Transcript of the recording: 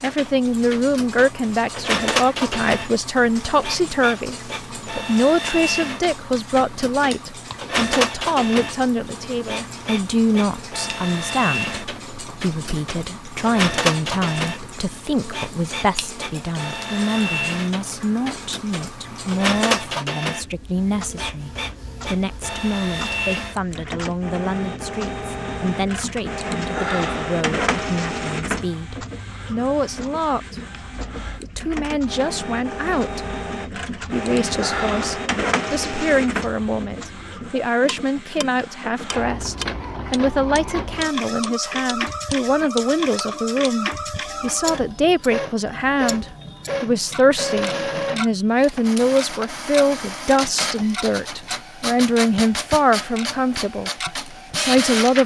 Everything in the room Gherkin Baxter had occupied was turned topsy-turvy, but no trace of Dick was brought to light until Tom looked under the table. "I do not understand," he repeated, trying to gain time to think what was best to be done. "Remember, you must not meet more often than is strictly necessary." The next moment they thundered along the London streets and then straight onto the Dover Road at maddening speed. "No, it's locked. The two men just went out." He raised his voice, disappearing for a moment. The Irishman came out half-dressed, and with a lighted candle in his hand, through one of the windows of the room. He saw that daybreak was at hand. He was thirsty, and his mouth and nose were filled with dust and dirt, rendering him far from comfortable. Quite a lot of